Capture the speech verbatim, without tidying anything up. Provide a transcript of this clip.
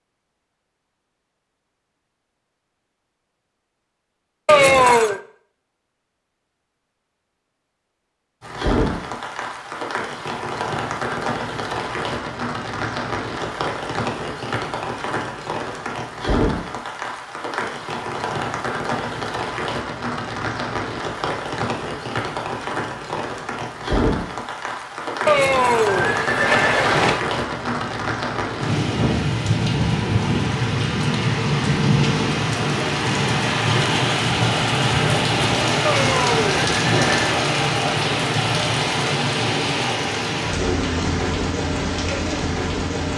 (no speech)